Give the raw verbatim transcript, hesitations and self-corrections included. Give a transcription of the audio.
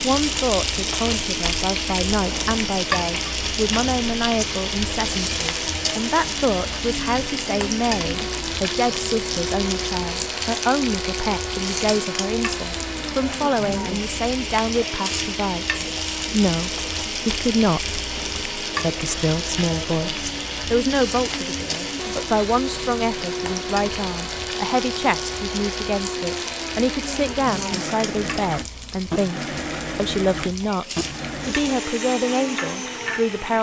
One thought had haunted her both by night and by day, with monomaniacal incesancy, and that thought was how to save Mary, her dead sister's only child, her own little pet in the days of her innocence, from following in the same downward path to vice. No, it could not, said the still small voice. There was no bolt to the door, but by one strong effort of his right arm a heavy chest was moved against it, and he could sit down on the side of his bed and think, though she loved him not, to be her preserving angel through the peril